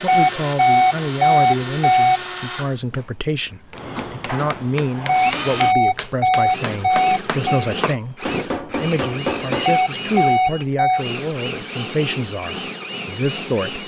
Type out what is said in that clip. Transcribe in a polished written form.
What we call the unreality of imagery requires interpretation. It cannot mean what would be expressed by saying, "There's no such thing." Images are just as truly part of the actual world as sensations are. This sort